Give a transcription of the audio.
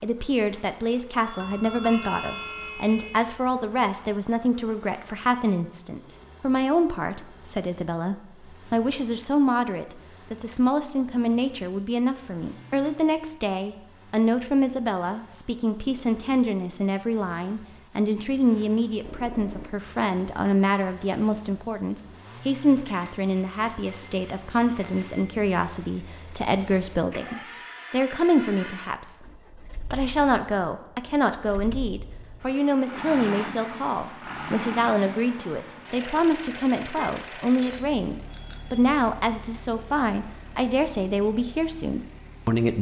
It appeared that Blaise Castle had never been thought of, and as for all the rest, there was nothing to regret for half an instant. "For my own part," said Isabella, "my wishes are so moderate that the smallest income in nature would be enough for me." Early the next day a note from Isabella, speaking peace and tenderness in every line, and entreating the immediate presence of her friend on a matter of the utmost importance, hastened Catherine in the happiest state of confidence and curiosity to Edgar's Buildings. "They are coming for me, perhaps, but I shall not go. I cannot go, indeed, for you know Miss Tilney may still call. Mrs. Allen agreed to it. They promised to come at 12, only it rained. But now, as it is so fine, I dare say they will be here soon."